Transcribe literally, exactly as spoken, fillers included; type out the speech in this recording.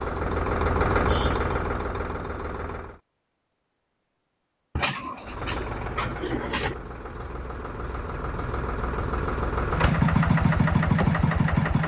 (no speech)